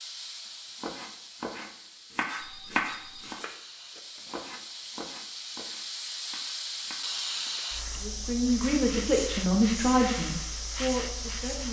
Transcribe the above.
This brings grievous affliction on his tribesmen, for the